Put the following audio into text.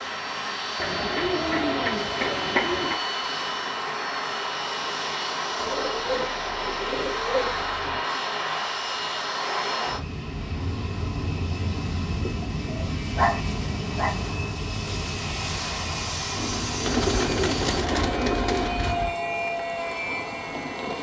(no speech)